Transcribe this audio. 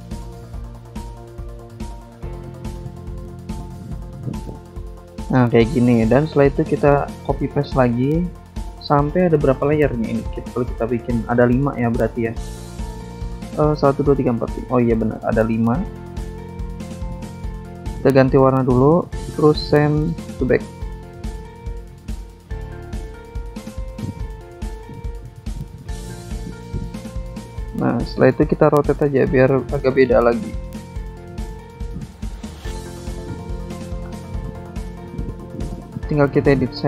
Nah kayak gini, dan setelah itu kita copy paste lagi sampai ada berapa layer nih ini? Kalau kita bikin ada 5 ya berarti ya. 1, 2, 3, 4. Oh iya benar, ada 5. Kita ganti warna dulu, terus send to back. Nah setelah itu kita rotate aja biar agak beda lagi. Tinggal kita edit